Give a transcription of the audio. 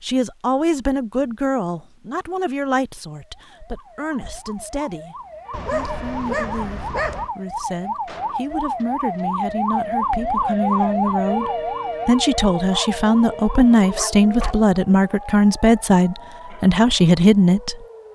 She has always been a good girl, not one of your light sort, but earnest and steady. I firmly believe, Ruth said, he would have murdered me had he not heard people coming along the road. Then she told how she found the open knife stained with blood at Margaret Carne's bedside, and how she had hidden it.